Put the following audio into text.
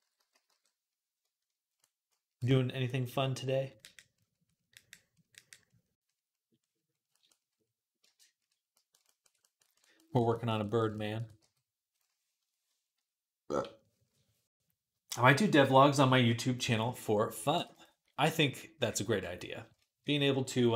Doing anything fun today? We're working on a bird, man. I might do devlogs on my YouTube channel for fun. I think that's a great idea. Being able to